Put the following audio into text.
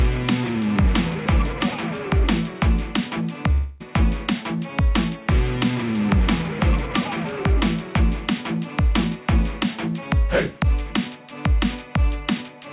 (no speech)